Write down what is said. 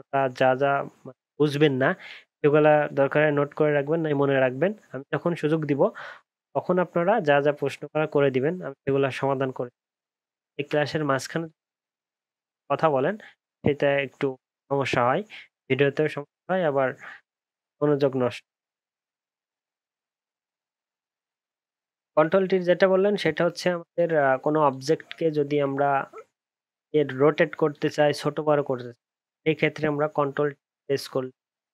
যা যা বুঝবেন না সেগুলা দরকার হয় নোট করে রাখবেন, নাই মনে রাখবেন। আমি যখন সুযোগ দিব তখন আপনারা যা যা প্রশ্ন করে দিবেন আমি সেগুলা সমাধান করে এই ক্লাসের মাঝখানে কথা বলেন সেটা একটু সমস্যা হয়, ভিডিওতেও সমস্যা হয়, আবার মনোযোগ নষ্ট। কন্ট্রোল টি যেটা বললেন সেটা হচ্ছে আমাদের কোনো অবজেক্টকে যদি আমরা রোটেট করতে চাই, ছোট বড় করতে চাই, সেই ক্ষেত্রে আমরা কন্ট্রোল প্রেস করলে